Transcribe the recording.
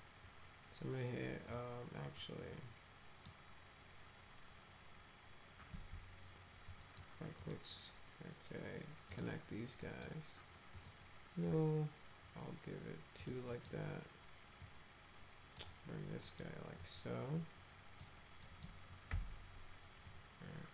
So I'm gonna hit actually right clicks. Okay, connect these guys. No, I'll give it 2 like that. Bring this guy like so. Alright.